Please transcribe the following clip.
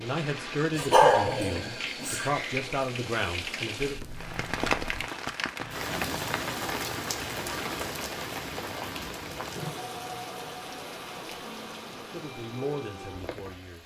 When I had skirted the cotton field, the crop just out of the ground, and a bit of... Probably more than 74 years.